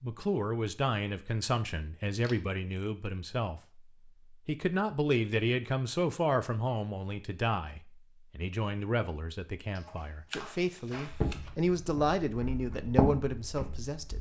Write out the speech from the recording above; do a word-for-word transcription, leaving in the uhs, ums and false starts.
McClure was dying of consumption, as everybody knew but himself. He could not believe that he had come so far from home only to die, and he joined the revelers at the campfire. Faithfully, and he was delighted when he knew that no one but himself possessed it.